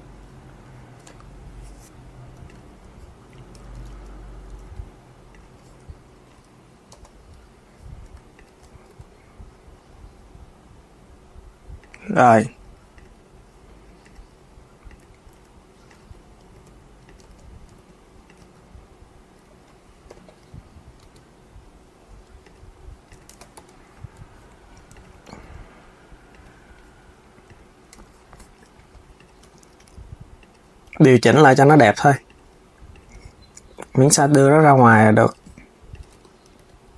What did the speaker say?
Rồi. Điều chỉnh lại cho nó đẹp thôi. Miễn sao đưa nó ra ngoài là được.